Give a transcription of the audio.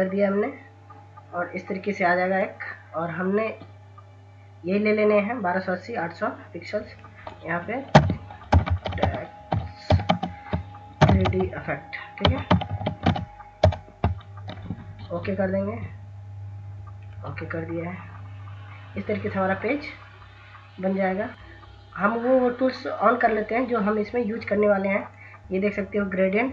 कर दिया हमने और इस तरीके से आ जाएगा एक। और हमने ये ले लेने हैं 1280 800 पिक्सल्स। यहाँ पे टेक्स्ट 3D इफेक्ट, ठीक है, ओके कर देंगे। ओके कर दिया है। इस तरीके से हमारा पेज बन जाएगा। हम वो टूल्स ऑन कर लेते हैं जो हम इसमें यूज करने वाले हैं। ये देख सकते हो ग्रेडियंट